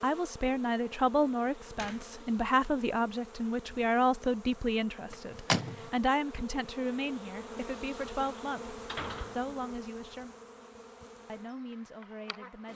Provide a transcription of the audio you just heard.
I will spare neither trouble nor expense in behalf of the object in which we are all so deeply interested, and I am content to remain here, if it be for 12 months, so long as you assure me by no means overrated the measure